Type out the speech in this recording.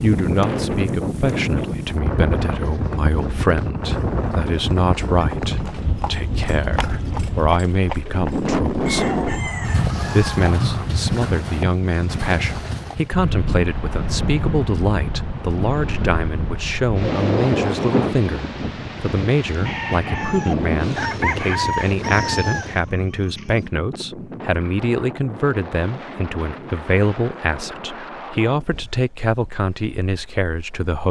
You do not speak affectionately to me, Benedetto, my old friend. That is not right. Take care, or I may become troublesome. This menace smothered the young man's passion. He contemplated with unspeakable delight the large diamond which shone on the Major's little finger. For the Major, like a prudent man, in case of any accident happening to his banknotes, had immediately converted them into an available asset. He offered to take Cavalcanti in his carriage to the